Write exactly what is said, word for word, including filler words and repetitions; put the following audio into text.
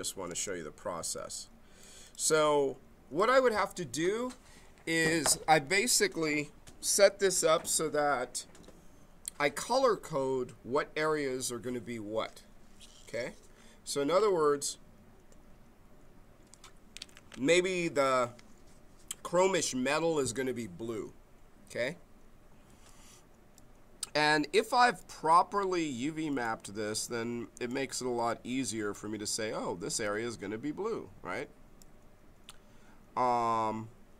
Just want to show you the process. So what I would have to do is I basically set this up so that I color code what areas are going to be what. Okay? So in other words, maybe the chromish metal is going to be blue. Okay? And if I've properly U V mapped this, then it makes it a lot easier for me to say, oh, this area is going to be blue, right? Um,